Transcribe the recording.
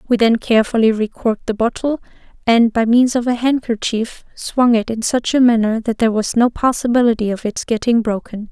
We then carefully recorked the bottle, and by means of a handkerchief, swung it in such a manner that there was no possibility of its getting broken.